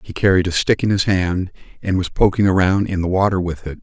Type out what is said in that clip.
He carried a stick in his hand and was poking around in the water with it.